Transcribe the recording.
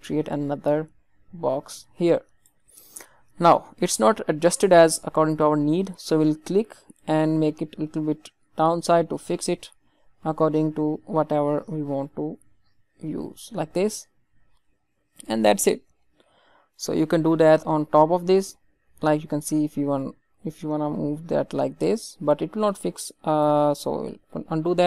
create another box here. Now it's not adjusted as according to our need, so we'll click and make it a little bit downside to fix it according to whatever we want to use, like this, and that's it. So you can do that on top of this, like you can see, if you want to move that like this, but it will not fix, so we'll undo that.